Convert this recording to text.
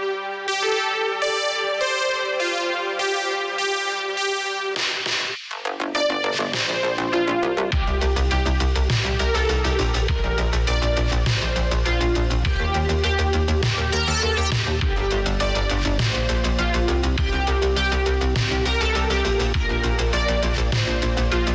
(no speech)